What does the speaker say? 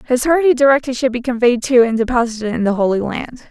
His heart he directed should be conveyed to and deposited in the Holy Land.